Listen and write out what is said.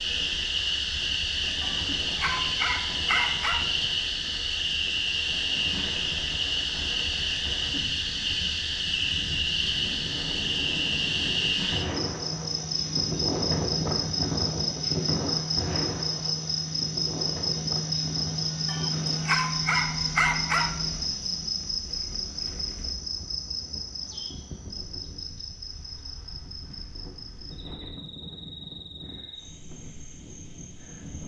(no speech)